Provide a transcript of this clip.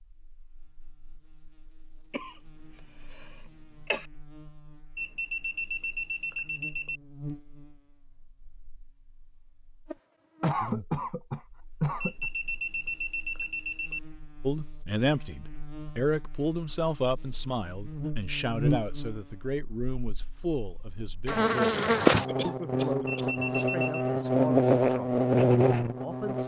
And emptied. Eric pulled himself up and smiled and shouted out so that the great room was full of his big voice.